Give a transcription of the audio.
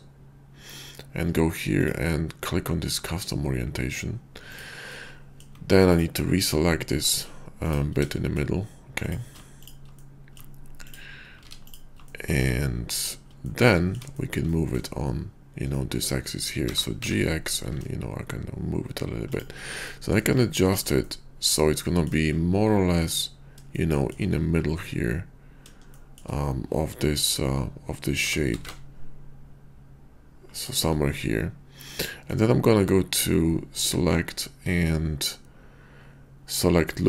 and go here and click on this custom orientation. Then I need to reselect this bit in the middle, okay? And then we can move it on, you know, this axis here. So GX, and you know, I can move it a little bit. So I can adjust it so it's gonna be more or less, you know, in the middle here of this shape. So somewhere here. And then I'm gonna go to select and select